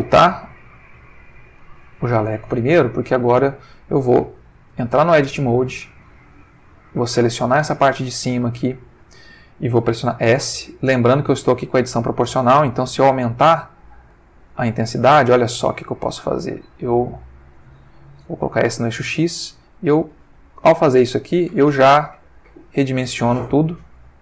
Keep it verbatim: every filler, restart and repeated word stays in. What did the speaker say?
Tá? O jaleco primeiro, porque agora eu vou entrar no Edit Mode, vou selecionar essa parte de cima aqui e vou pressionar S, lembrando que eu estou aqui com a edição proporcional, então se eu aumentar a intensidade, olha só o que, que eu posso fazer. Eu vou colocar S no eixo X e eu, ao fazer isso aqui, eu já redimensiono tudo